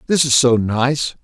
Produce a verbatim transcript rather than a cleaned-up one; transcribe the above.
This is so nice.